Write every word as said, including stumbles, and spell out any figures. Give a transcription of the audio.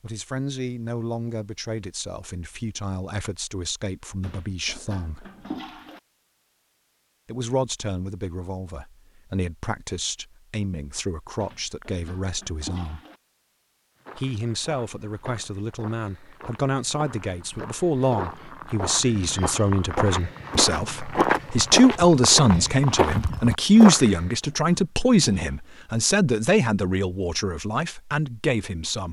but his frenzy no longer betrayed itself in futile efforts to escape from the babiche thong. It was Rod's turn with a big revolver, and he had practiced aiming through a crotch that gave a rest to his arm. He himself, at the request of the little man, had gone outside the gates, but before long he was seized and thrown into prison. Himself, his two elder sons came to him and accused the youngest of trying to poison him, and said that they had the real water of life and gave him some.